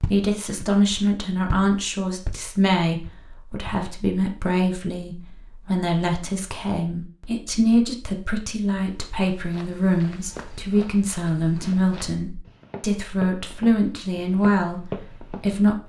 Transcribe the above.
Edith's astonishment and her Aunt Shaw's dismay would have to be met bravely when their letters came. It needed the pretty light paper in the rooms to reconcile them to Milton. Edith wrote fluently and well, if not